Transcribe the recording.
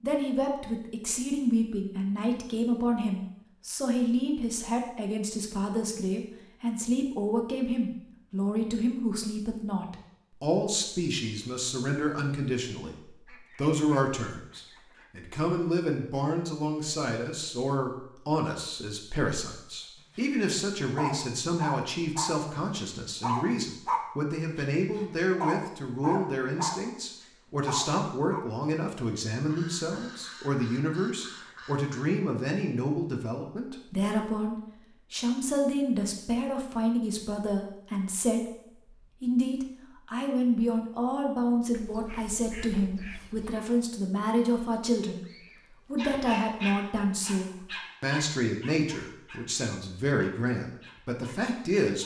Then he wept with exceeding weeping, and night came upon him. So he leaned his head against his father's grave, and sleep overcame him. Glory to him who sleepeth not. All species must surrender unconditionally. Those are our terms. And come and live in barns alongside us, or on us as parasites. Even if such a race had somehow achieved self-consciousness and reason, would they have been able therewith to rule their instincts, or to stop work long enough to examine themselves, or the universe, or to dream of any noble development? Thereupon, Shams al-Din despaired of finding his brother and said, Indeed, I went beyond all bounds in what I said to him with reference to the marriage of our children. Would that I had not done so. Mastery of nature, which sounds very grand, but the fact is,